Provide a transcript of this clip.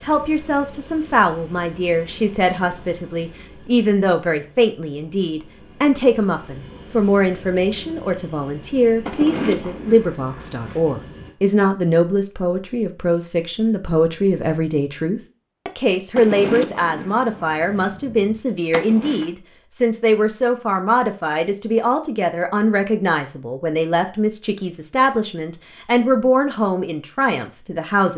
"Help yourself to some fowl, my dear," she said hospitably, even though very faintly indeed, "and take a muffin. For more information or to volunteer, please visit LibriVox.org." Is not the noblest poetry of prose fiction the poetry of everyday truth? In that case, her labors as modifier must have been severe indeed, since they were so far modified as to be altogether unrecognizable when they left Miss Chickie's establishment and were borne home in triumph to the houses